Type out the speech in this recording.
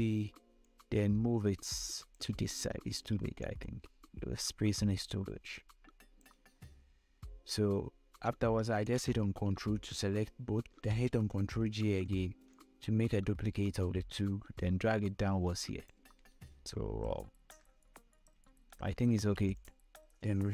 then move it to this side. It's too big, I think. The spacing is too much. So afterwards, I just hit on Ctrl to select both, then hit on Ctrl G again to make a duplicate of the two, then drag it downwards here. So I think it's okay. Then